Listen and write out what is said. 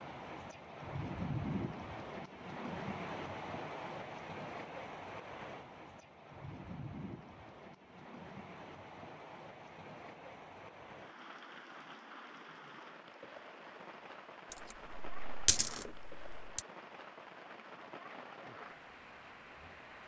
(no speech)